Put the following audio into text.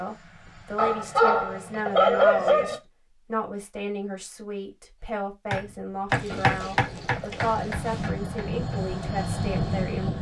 The lady's temper is none of the mildest. Notwithstanding her sweet, pale face and lofty brow, the thought and suffering seem equally to have stamped their